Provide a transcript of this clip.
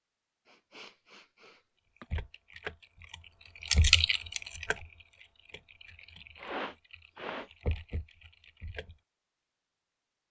(no speech)